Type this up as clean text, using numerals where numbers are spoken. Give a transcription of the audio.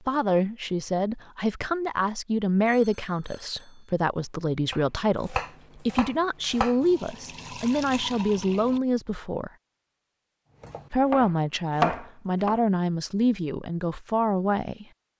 "Father," she said, "I have come to ask you to marry the Countess," for that was the lady's real title. "If you do not, she will leave us, and then I shall be as lonely as before." "Farewell, my child. My daughter and I must leave you and go far away."